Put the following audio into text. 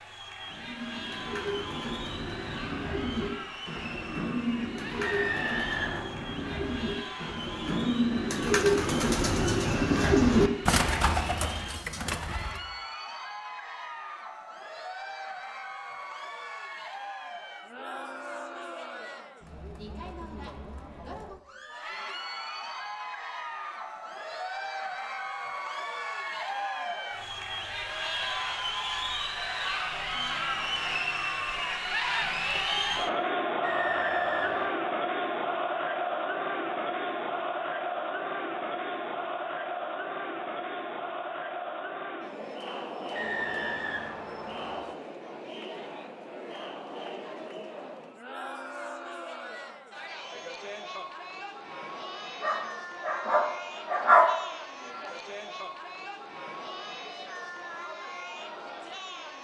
(no speech)